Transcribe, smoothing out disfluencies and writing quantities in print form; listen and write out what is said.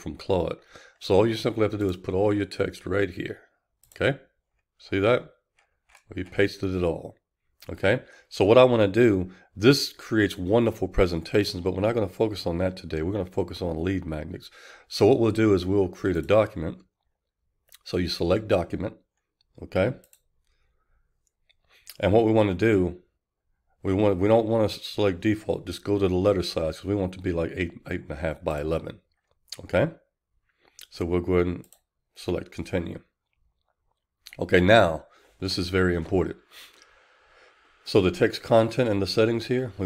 from Claude. So all you simply have to do is put all your text right here. Okay, see that? We pasted it all. Okay, so what I want to do, this creates wonderful presentations, but we're not going to focus on that today. We're going to focus on lead magnets. So what we'll do is we'll create a document. So you select document, okay? And what we want to do, we don't want to select default, just go to the letter size, because we want it to be like 8.5 by 11, okay? So we'll go ahead and select continue. Okay, now, this is very important. So the text content and the settings here,